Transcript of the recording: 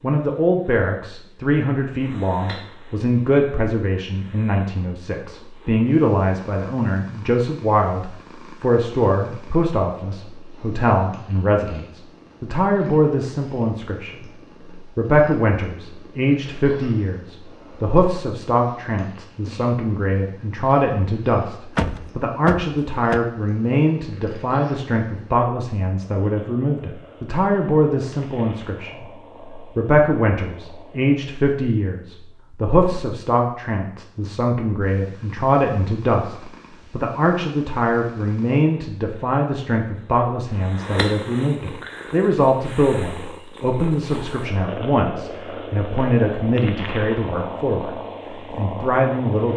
One of the old barracks, 300 feet long, was in good preservation in 1906, being utilized by the owner, Joseph Wild, for a store, post office, hotel, and residence. The tire bore this simple inscription: Rebecca Winters, aged 50 years. The hoofs of stock tramped the sunken grave and trod it into dust, but the arch of the tire remained to defy the strength of thoughtless hands that would have removed it. The tire bore this simple inscription: Rebecca Winters, aged 50 years. The hoofs of stock tramped the sunken grave and trod it into dust, but the arch of the tire remained to defy the strength of thoughtless hands that would have removed it. They resolved to build one, opened the subscription at once, and appointed a committee to carry the work forward. And thriving little